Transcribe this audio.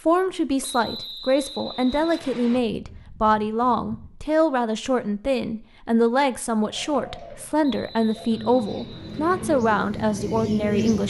Form should be slight, graceful, and delicately made, body long, tail rather short and thin, and the legs somewhat short, slender, and the feet oval, not so round as the ordinary English